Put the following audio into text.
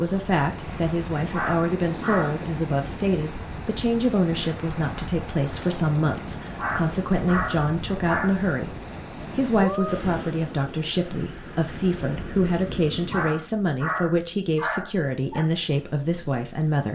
was a fact that his wife had already been sold, as above stated, the change of ownership was not to take place for some months. Consequently, John took out in a hurry. His wife was the property of Dr. Shipley, of Seaford, who had occasion to raise some money for which he gave security in the shape of this wife and mother.